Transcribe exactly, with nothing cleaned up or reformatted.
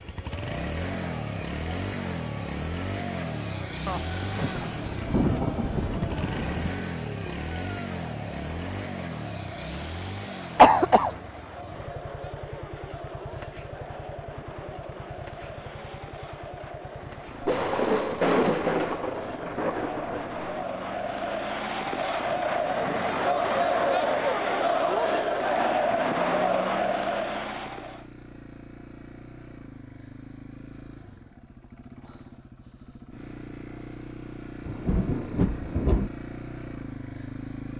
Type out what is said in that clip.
Oh.